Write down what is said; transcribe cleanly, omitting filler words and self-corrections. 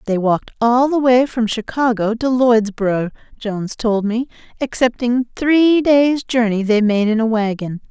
They walked all the way from Chicago to Lloydsboro, Jones told me, excepting 3 days' journey they made in a wagon.